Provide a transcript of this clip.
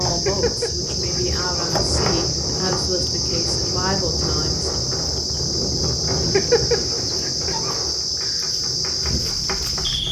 small boats, which may be out on the sea, as was the case in Bible times.